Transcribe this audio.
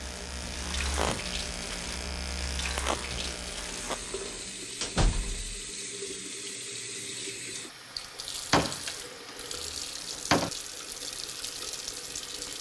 (no speech)